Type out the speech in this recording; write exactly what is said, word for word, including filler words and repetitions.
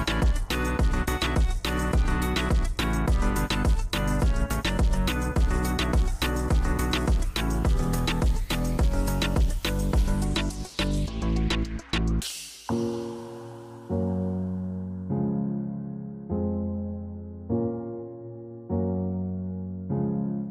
(no speech)